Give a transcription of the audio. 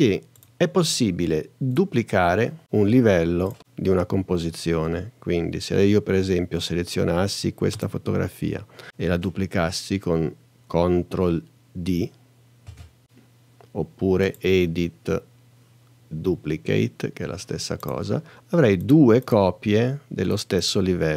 Sì, è possibile duplicare un livello di una composizione. Quindi se io per esempio selezionassi questa fotografia e la duplicassi con CTRL D oppure Edit Duplicate, che è la stessa cosa, avrei due copie dello stesso livello.